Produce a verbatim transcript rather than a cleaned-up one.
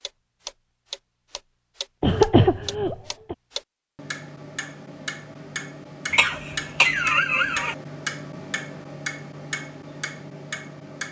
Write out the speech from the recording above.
(no speech)